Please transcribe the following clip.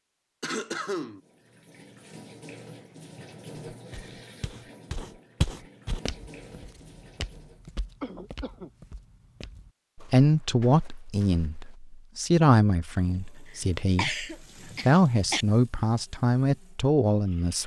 And to what end? Said I, my friend, said he. Thou hast no pastime at all in this